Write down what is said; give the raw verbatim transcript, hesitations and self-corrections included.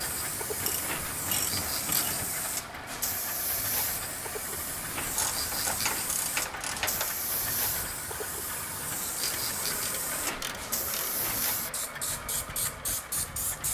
(no speech)